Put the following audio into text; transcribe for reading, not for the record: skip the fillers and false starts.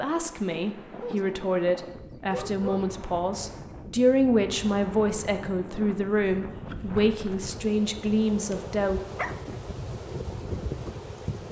"Ask me," he retorted, after a moment's pause, during which my voice echoed through the room, waking strange gleams of doubt.